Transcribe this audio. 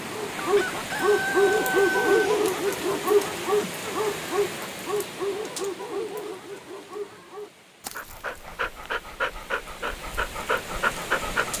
(no speech)